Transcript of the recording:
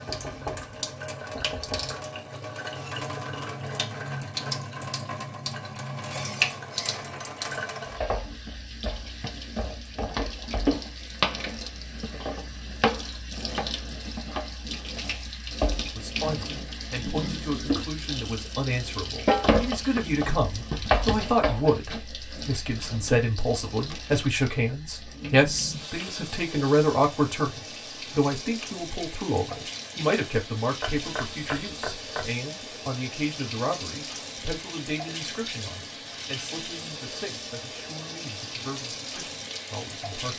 And pointed to a conclusion that was unanswerable. "It is good of you to come, though I thought you would," Miss Gibson said impulsively, as we shook hands. "Yes, things have taken a rather awkward turn, though I think you will pull through all right. You might have kept the marked paper for future use, and, on the occasion of the robbery, penciled a dated inscription on it, and slipped it into the safe as a sure means of preserving suspicion, always impartial.